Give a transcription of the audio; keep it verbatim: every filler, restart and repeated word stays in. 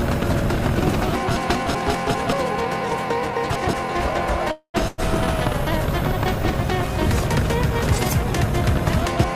(no speech)